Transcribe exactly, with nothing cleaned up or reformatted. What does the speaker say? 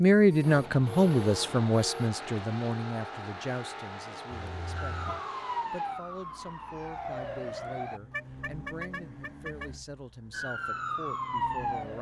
Mary did not come home with us from Westminster the morning after the joustings as we had expected, but followed some four or five days later, and Brandon had fairly settled himself at court before her arrival.